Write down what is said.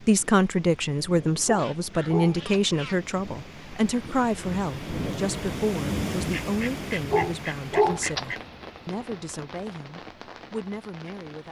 These contradictions were themselves but an indication of her trouble, and her cry for help just before was the only thing he was bound to consider. Never disobey him, would never marry without